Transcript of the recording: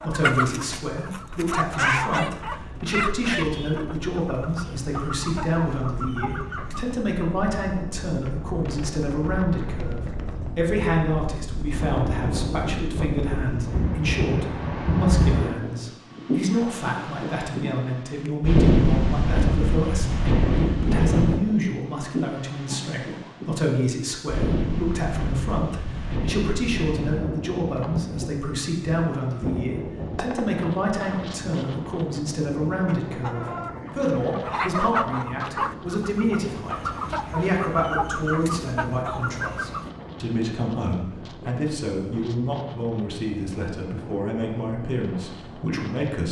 Not only is it square, but it practices flight, which are pretty sure to note that the jawbones, as they proceed downward under the ear, tend to make a right-angled turn at the corners instead of a rounded curve. Every hand artist will be found to have spatulate-fingered hands, in short, muscular hands. It is not fat like that of the Alimentive, nor medium long like that of the Fluorescent, but has unusual muscularity and strength. Not only is it square, looked at from the front, but you're pretty sure to note that the jawbones, as they proceed downward under the ear, tend to make a right-angled turn at the corners instead of a rounded curve. Furthermore, his partner in the act was of diminutive height, and the acrobat looked tall and slender by contrast. Do you mean to come home? And if so, you will not long receive this letter before I make my appearance, which will make us